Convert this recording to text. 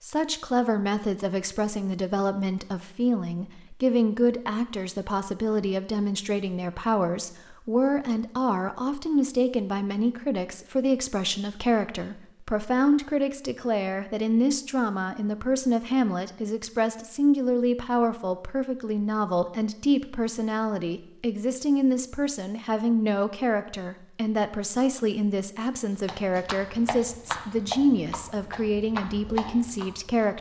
Such clever methods of expressing the development of feeling, giving good actors the possibility of demonstrating their powers, were and are often mistaken by many critics for the expression of character. Profound critics declare that in this drama, in the person of Hamlet, is expressed singularly powerful, perfectly novel, and deep personality, existing in this person having no character, and that precisely in this absence of character consists the genius of creating a deeply conceived character.